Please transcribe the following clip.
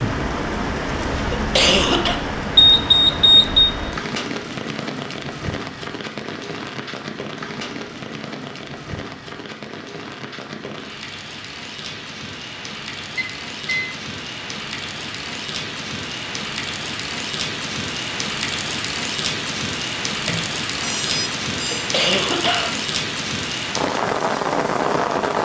(no speech)